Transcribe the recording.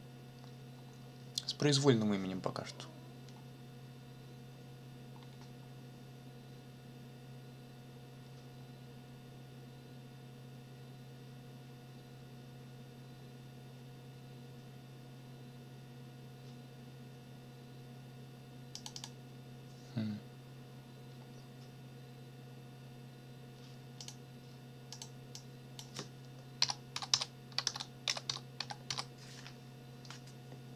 С произвольным именем пока что.